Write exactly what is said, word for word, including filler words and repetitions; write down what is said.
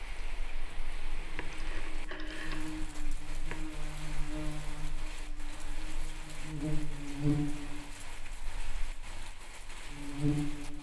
(no speech)